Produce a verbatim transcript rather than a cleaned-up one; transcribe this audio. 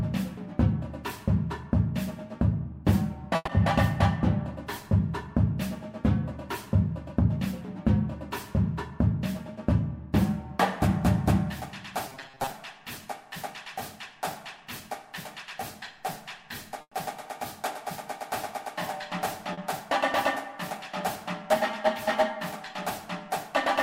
(no speech)